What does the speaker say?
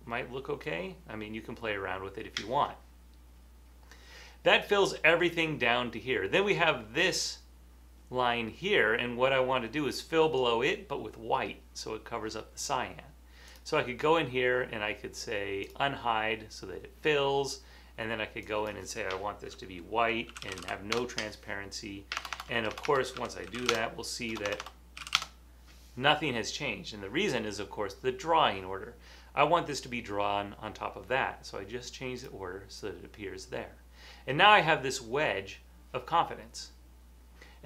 might look okay. I mean, you can play around with it if you want. That fills everything down to here. Then we have this line here, and what I want to do is fill below it, but with white, so it covers up the cyan. So I could go in here and I could say unhide so that it fills, and then I could go in and say I want this to be white and have no transparency. And of course, once I do that, we'll see that nothing has changed. And the reason is, of course, the drawing order. I want this to be drawn on top of that, so I just change the order so that it appears there. And now I have this wedge of confidence.